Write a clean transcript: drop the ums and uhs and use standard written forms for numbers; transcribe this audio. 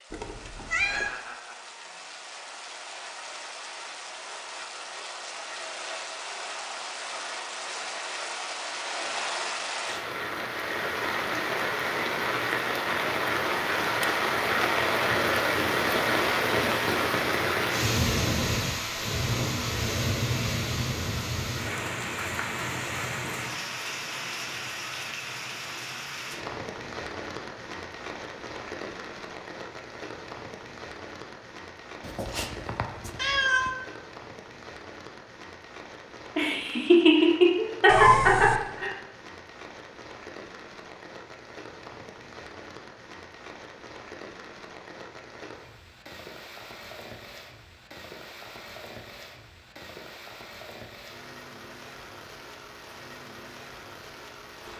(no speech)